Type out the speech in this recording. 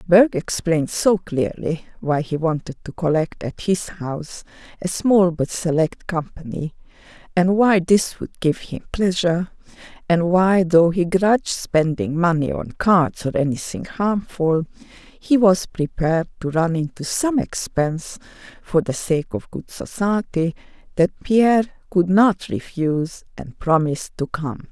Berg explained so clearly why he wanted to collect at his house, a small but select company, and why this would give him pleasure, and why, though he grudged spending money on cards or anything harmful, he was prepared to run into some expense for the sake of good society that Pierre could not refuse and promised to come.